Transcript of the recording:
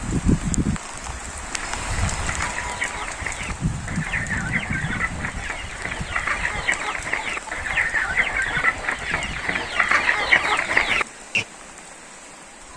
(no speech)